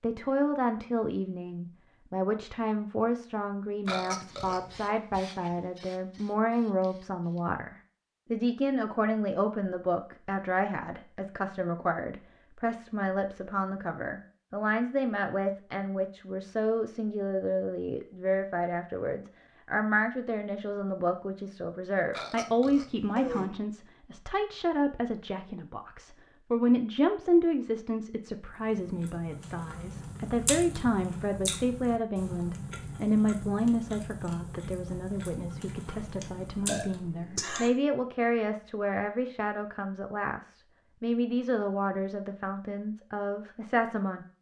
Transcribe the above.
They toiled until evening, by which time 4 strong green rafts bobbed side by side at their mooring ropes on the water. The deacon accordingly opened the book after I had, as custom required, pressed my lips upon the cover. The lines they met with, and which were so singularly verified afterwards, are marked with their initials in the book, which is still preserved. I always keep my conscience as tight shut up as a jack-in-a-box, for when it jumps into existence, it surprises me by its size. At that very time, Fred was safely out of England, and in my blindness I forgot that there was another witness who could testify to my being there. Maybe it will carry us to where every shadow comes at last. Maybe these are the waters of the fountains of Sassamon.